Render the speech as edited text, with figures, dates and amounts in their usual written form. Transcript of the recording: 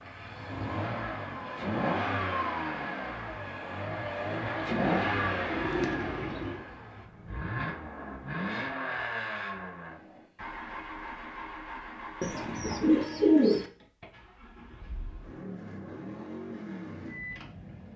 (no speech)